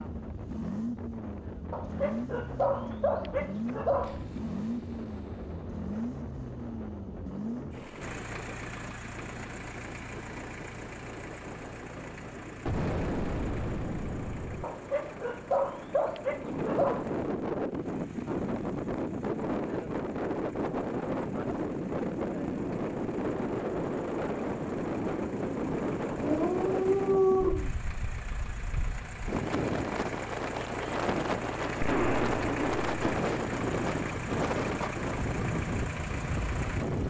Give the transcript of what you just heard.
(no speech)